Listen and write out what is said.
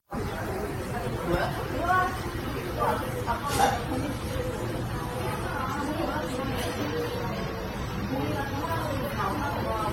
(no speech)